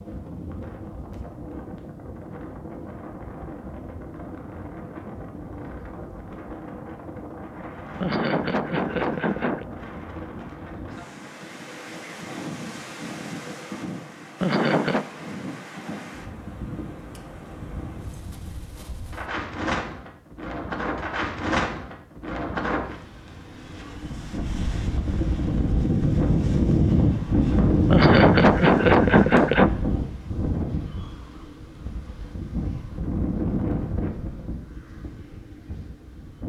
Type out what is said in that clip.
(no speech)